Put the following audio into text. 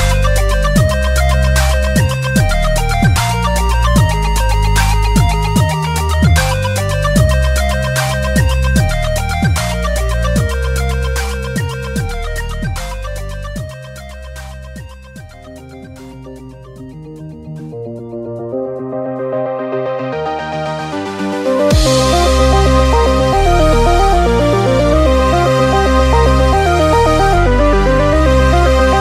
(no speech)